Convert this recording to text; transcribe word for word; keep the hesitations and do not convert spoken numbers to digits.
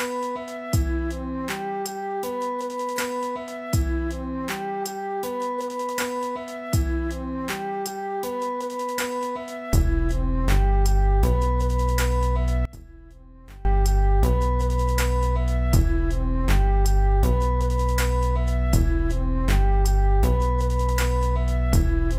(no speech)